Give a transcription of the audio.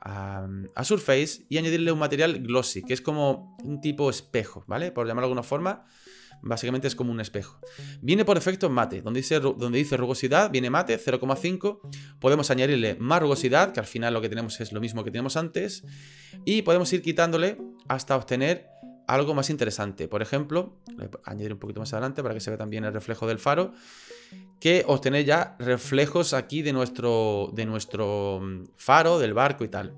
a Surface y añadirle un material glossy, que es como un tipo espejo, ¿vale? Por llamarlo de alguna forma, básicamente es como un espejo. Viene por defecto mate, donde dice rugosidad, viene mate, 0,5. Podemos añadirle más rugosidad, que al final lo que tenemos es lo mismo que teníamos antes. Y podemos ir quitándole hasta obtener algo más interesante. Por ejemplo, voy a añadir un poquito más adelante para que se vea también el reflejo del faro, que obtener ya reflejos aquí de nuestro faro, del barco y tal.